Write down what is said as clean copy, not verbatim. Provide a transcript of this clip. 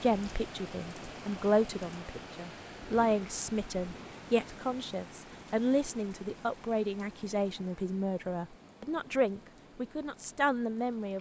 Jem pictured him, and gloated on the picture, lying smitten, yet conscious, and listening to the upbraiding accusation of his murderer. We could not drink, we could not stand the memory of